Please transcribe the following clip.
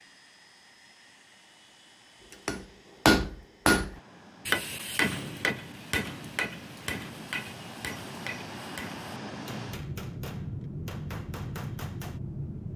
(no speech)